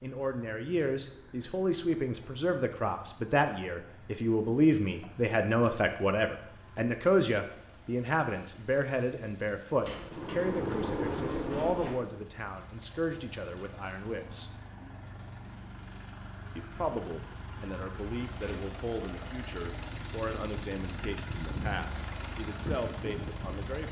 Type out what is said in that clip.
In ordinary years, these holy sweepings preserve the crops, but that year, if you will believe me, they had no effect whatever. At Nicosia, the inhabitants, bareheaded and barefoot, carried the crucifixes through all the wards of the town and scourged each other with iron whips. It's probable, and that our belief that it will hold in the future, or in unexamined cases in the past, is itself based upon the grave.